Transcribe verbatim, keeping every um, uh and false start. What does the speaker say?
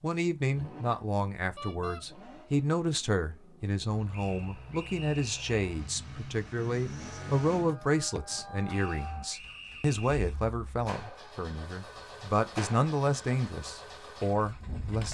One evening, not long afterwards, he noticed her in his own home looking at his jades, particularly a row of bracelets and earrings. His way, a clever fellow, Perimeter, but is nonetheless dangerous, or less